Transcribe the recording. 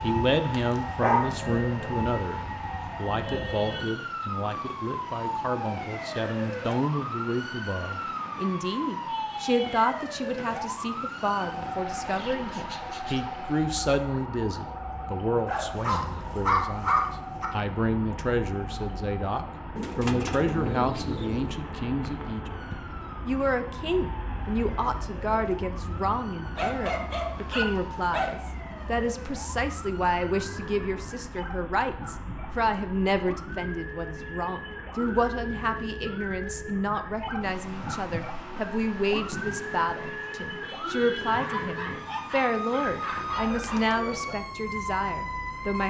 He led him from this room to another, like it vaulted and like it lit by a carbuncle set in the dome of the roof above. Indeed, she had thought that she would have to seek afar before discovering him. He grew suddenly dizzy, the world swam before his eyes. "I bring the treasure," said Zadok, "from the treasure house of the ancient kings of Egypt." "You are a king, and you ought to guard against wrong and error," the king replies. "That is precisely why I wish to give your sister her rights, for I have never defended what is wrong. Through what unhappy ignorance in not recognizing each other have we waged this battle?" She replied to him, "Fair lord, I must now respect your desire, though my